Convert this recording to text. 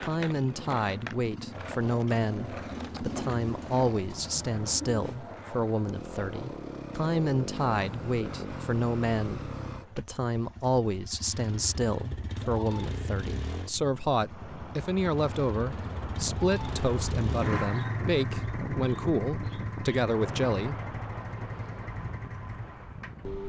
Time and tide wait for no man, but time always stands still for a woman of 30. Time and tide wait for no man, but time always stands still for a woman of 30. Serve hot. If any are left over, split, toast, and butter them. Bake, when cool, together with jelly.